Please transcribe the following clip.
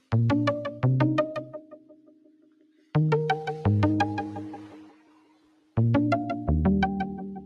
(no speech)